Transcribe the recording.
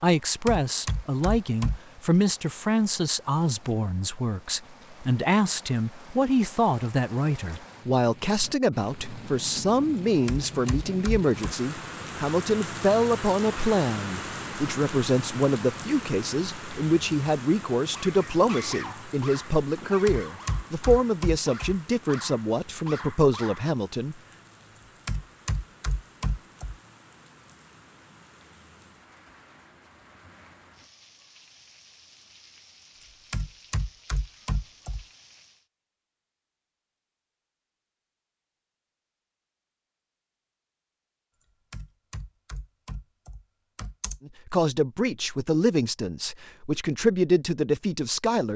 I expressed a liking for Mr. Francis Osborne's works, and asked him what he thought of that writer. While casting about for some means for meeting the emergency, Hamilton fell upon a plan which represents one of the few cases in which he had recourse to diplomacy in his public career. The form of the assumption differed somewhat from the proposal of Hamilton. Caused a breach with the Livingstons, which contributed to the defeat of Schuyler